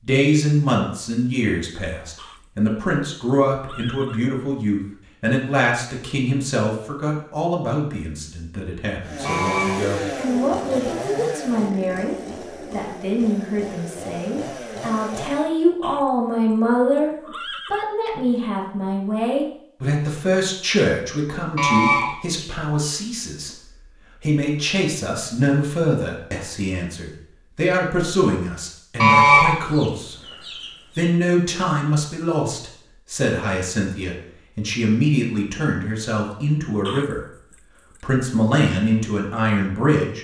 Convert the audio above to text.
Days and months and years passed, and the prince grew up into a beautiful youth, and at last the king himself forgot all about the incident that had happened so long ago. What were the words, my Mary, that then you heard them say? I'll tell you all, my mother, but let me have my way. But at the first church we come to, his power ceases. He may chase us no further. Yes, he answered. They are pursuing us, and are quite close. Then no time must be lost, said Hyacinthia, and she immediately turned herself into a river, Prince Milan into an iron bridge,